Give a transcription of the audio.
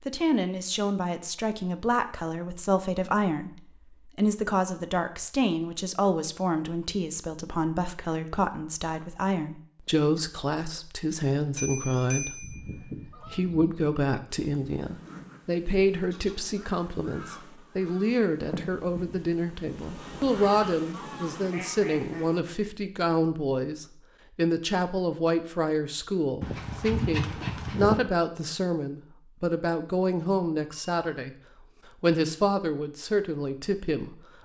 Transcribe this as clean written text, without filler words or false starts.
The tannin is shown by its striking a black color with sulphate of iron, and is the cause of the dark stain which is always formed when tea is spilt upon buff colored cottons dyed with iron." Joes clasped his hands and cried. He would go back to India. They paid her tipsy compliments. They leered at her over the dinner table. Little Rawdon was then sitting, one of 50 gown boys, in the chapel of Whitefriars School, thinking not about the sermon, but about going home next Saturday, when his father would certainly tip him